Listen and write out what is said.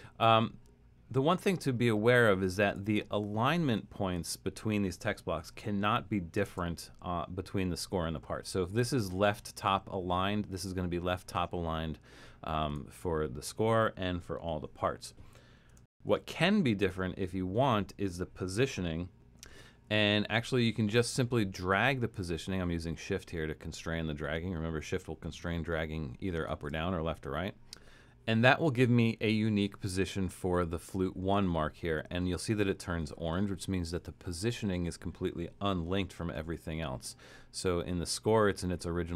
The one thing to be aware of is that the alignment points between these text blocks cannot be different between the score and the part. So if this is left top aligned, this is going to be left top aligned for the score and for all the parts. What can be different if you want is the positioning. And actually you can just simply drag the positioning. I'm using Shift here to constrain the dragging. Remember, Shift will constrain dragging either up or down or left or right. And that will give me a unique position for the flute 1 mark here. And you'll see that it turns orange, which means that the positioning is completely unlinked from everything else. So in the score, it's in its original